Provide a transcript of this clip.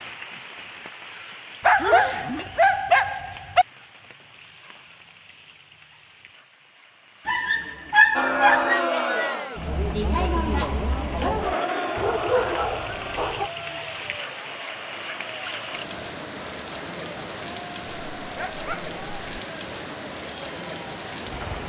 (no speech)